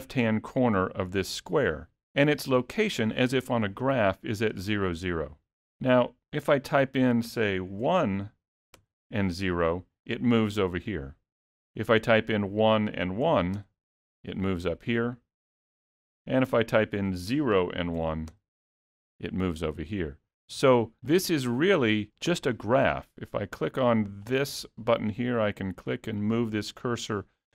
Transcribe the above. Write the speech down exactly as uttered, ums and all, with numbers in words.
left-hand corner of this square, and its location, as if on a graph, is at zero, zero. Now, if I type in, say, one and zero, it moves over here. If I type in one and one, it moves up here. And if I type in zero and one, it moves over here. So this is really just a graph. If I click on this button here, I can click and move this cursor